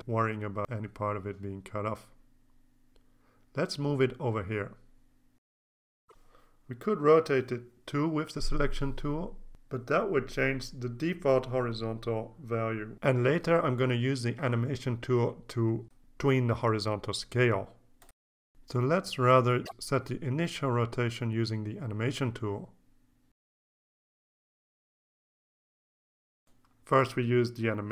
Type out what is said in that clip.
worrying about any part of it being cut off. Let's move it over here. We could rotate it too with the selection tool, but that would change the default horizontal value. And later I'm going to use the animation tool to tween the horizontal scale. So let's rather set the initial rotation using the animation tool. First we use the animation